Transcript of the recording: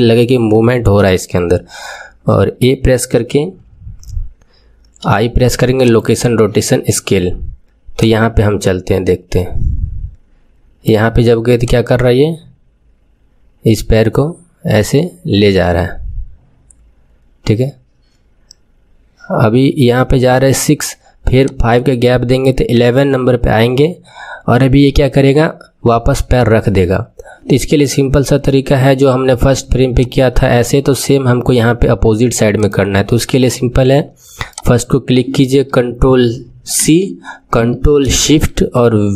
लगे कि मूवमेंट हो रहा है इसके अंदर। और ए प्रेस करके आई प्रेस करेंगे, लोकेशन रोटेशन स्केल। तो यहाँ पे हम चलते हैं, देखते हैं। यहाँ पे जब गए तो क्या कर रहा है, ये इस पैर को ऐसे ले जा रहा है, ठीक है। अभी यहाँ पे जा रहा है 6, फिर 5 का गैप देंगे तो 11 नंबर पे आएंगे। और अभी ये क्या करेगा, वापस पैर रख देगा। तो इसके लिए सिंपल सा तरीका है, जो हमने फर्स्ट फ्रेम पे किया था ऐसे, तो सेम हमको यहाँ पे अपोजिट साइड में करना है। तो उसके लिए सिंपल है, फर्स्ट को क्लिक कीजिए, कंट्रोल C, कंट्रोल शिफ्ट और